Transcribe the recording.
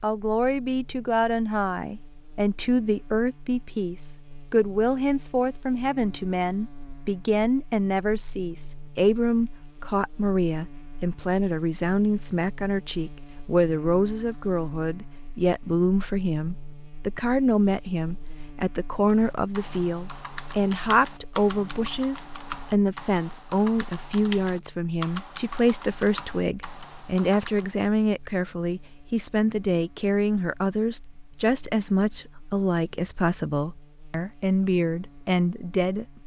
All glory be to God on high, and to the earth be peace, good will henceforth from heaven to men begin and never cease." Abram caught Maria and planted a resounding smack on her cheek, where the roses of girlhood yet bloomed for him. The Cardinal met him at the corner of the field, and hopped over bushes and the fence only a few yards from him. She placed the first twig, and after examining it carefully, he spent the day carrying her others just as much alike as possible, hair and beard and dead